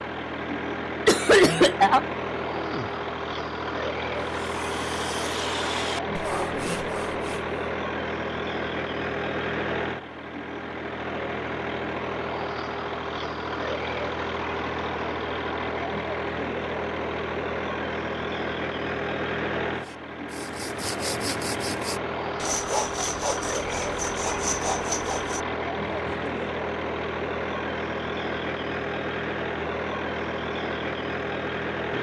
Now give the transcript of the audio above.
(no speech)